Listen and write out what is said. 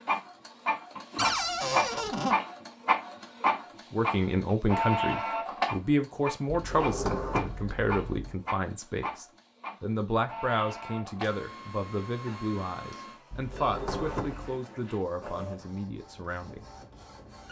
Working in open country will be of course more troublesome in a comparatively confined space. Then the black brows came together above the vivid blue eyes, and thought swiftly closed the door upon his immediate surroundings.